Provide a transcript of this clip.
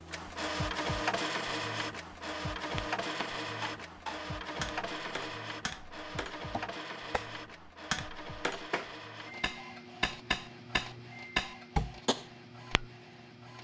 (no speech)